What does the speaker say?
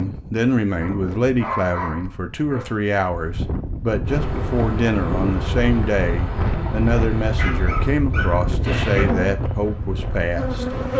then remained with Lady Clavering for 2 or 3 hours, but just before dinner on the same day another messenger came across to say that hope was past.